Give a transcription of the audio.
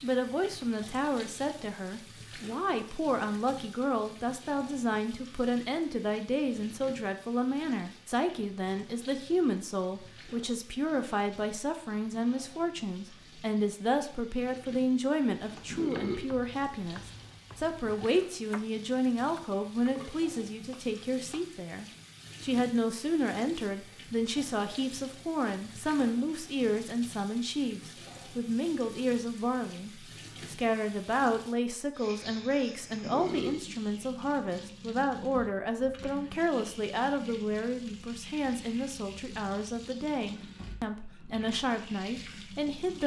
But a voice from the tower said to her, "Why, poor unlucky girl, dost thou design to put an end to thy days in so dreadful a manner? Psyche, then, is the human soul, which is purified by sufferings and misfortunes, and is thus prepared for the enjoyment of true and pure happiness. Supper awaits you in the adjoining alcove when it pleases you to take your seat there." She had no sooner entered than she saw heaps of corn, some in loose ears and some in sheaves, with mingled ears of barley. Scattered about lay sickles and rakes and all the instruments of harvest, without order, as if thrown carelessly out of the wary reaper's hands in the sultry hours of the day, and a sharp knife, and hid